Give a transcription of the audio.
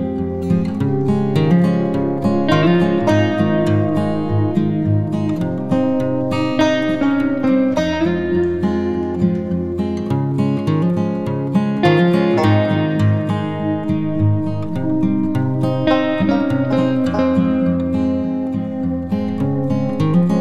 (no speech)